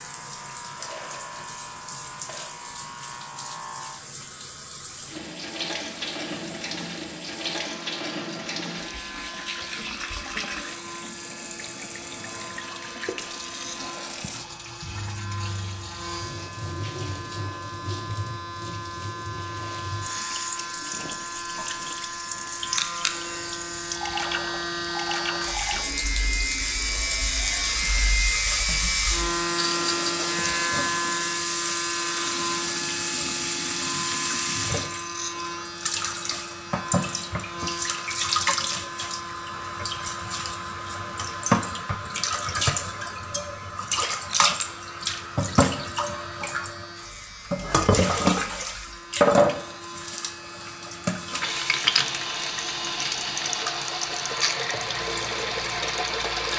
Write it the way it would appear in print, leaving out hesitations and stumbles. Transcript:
(no speech)